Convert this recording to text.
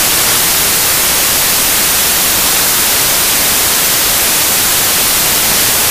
(no speech)